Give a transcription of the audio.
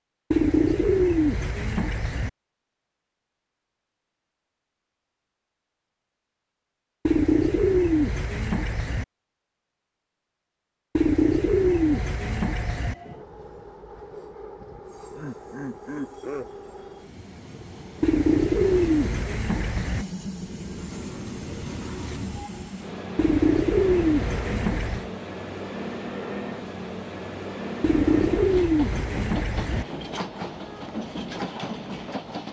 (no speech)